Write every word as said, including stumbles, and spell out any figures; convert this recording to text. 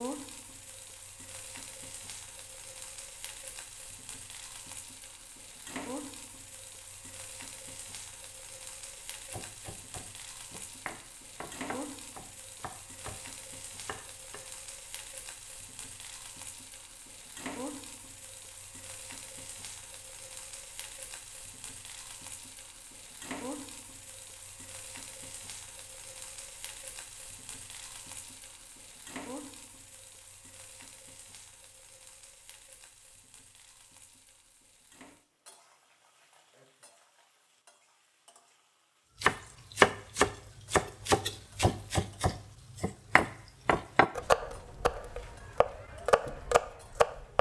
(no speech)